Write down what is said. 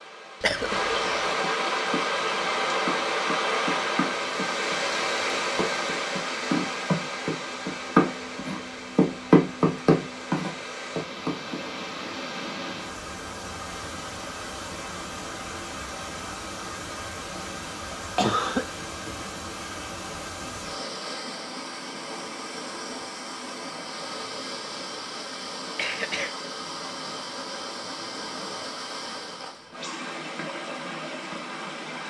(no speech)